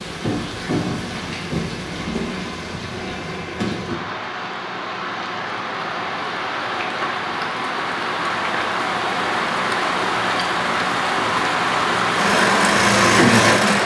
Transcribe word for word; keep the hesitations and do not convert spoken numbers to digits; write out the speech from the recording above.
(no speech)